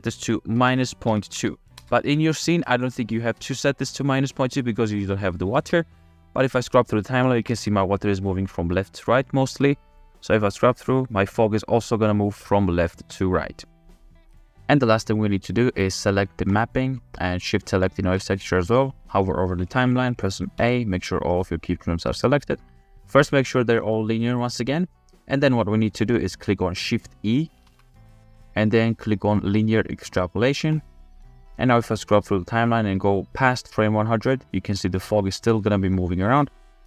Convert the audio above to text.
this to minus 0.2. But in your scene, I don't think you have to set this to minus 0.2 because you don't have the water. But if I scrub through the timeline, you can see my water is moving from left to right mostly. So if I scrub through, my fog is also going to move from left to right. And the last thing we need to do is select the mapping and shift select the noise texture as well. Hover over the timeline, press on A, make sure all of your keyframes are selected. First, make sure they're all linear once again. And then what we need to do is click on Shift E and then click on linear extrapolation. And now if I scrub through the timeline and go past frame 100, you can see the fog is still going to be moving around.